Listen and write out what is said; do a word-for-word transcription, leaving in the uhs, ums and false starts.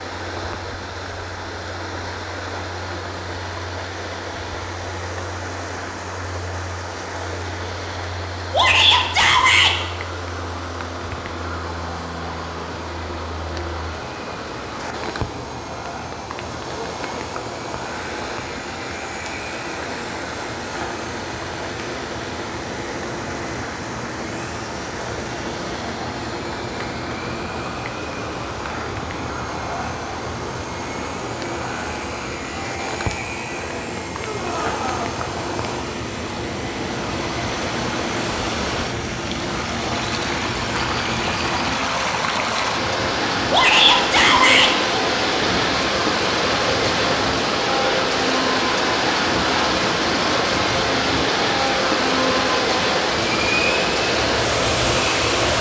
(no speech)